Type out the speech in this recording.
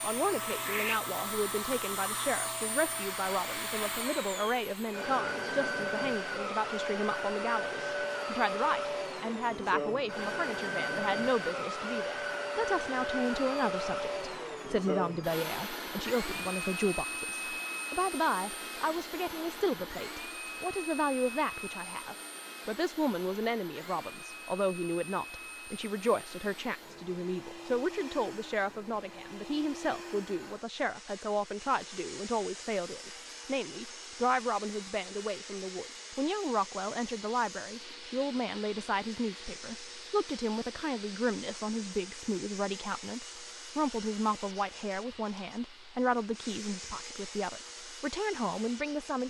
On one occasion, an outlaw who had been taken by the sheriff was rescued by Robin from a formidable array of men-at-arms just as the hangman was about to string him up on the gallows. He tried to ride, and had to back away from a furniture van that had no business to be there. Let us now turn to another subject, said Madame de Belliere, and she opened one of her jewel boxes. By the by, I was forgetting the silver plate. What is the value of that which I have? But this woman was an enemy of Robin's, although he knew it not, and she rejoiced at her chance to do him evil. So Richard told the Sheriff of Nottingham that he himself would do what the Sheriff had so often tried to do and always failed in, namely, drive Robin Hood's band away from the wood. When young Rockwell entered the library, the old man laid aside his newspaper, looked at him with a kindly grimness on his big, smooth, ruddy countenance, rumpled his mop of white hair with one hand, and rattled the keys in his pocket with the other. Return home and bring the sum in